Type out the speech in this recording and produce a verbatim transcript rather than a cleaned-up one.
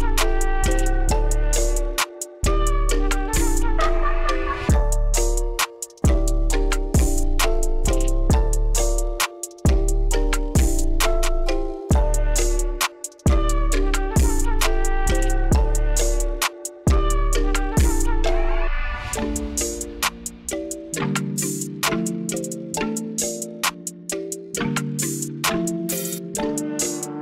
(no speech)